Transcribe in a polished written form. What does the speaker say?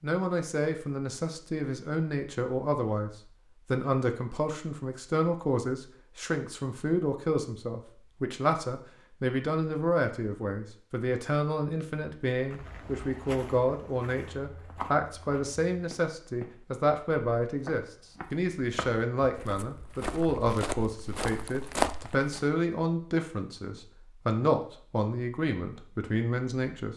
No one, I say, from the necessity of his own nature or otherwise, than under compulsion from external causes, shrinks from food or kills himself, which latter may be done in a variety of ways, for the eternal and infinite being, which we call God or nature, acts by the same necessity as that whereby it exists. We can easily show in like manner that all other causes of hatred depend solely on differences, and not on the agreement between men's natures.